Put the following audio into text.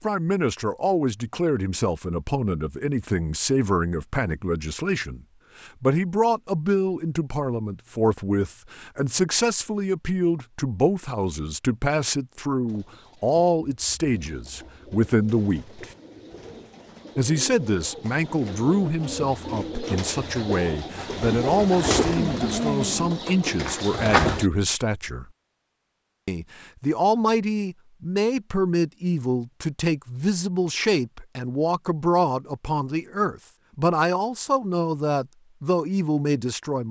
Prime Minister always declared himself an opponent of anything savoring of panic legislation, but he brought a bill into Parliament forthwith and successfully appealed to both houses to pass it through all its stages within the week. As he said this, Mankell drew himself up in such a way that it almost seemed as though some inches were added to his stature. The Almighty may permit evil to take visible shape and walk abroad upon the earth, but I also know that, though evil may destroy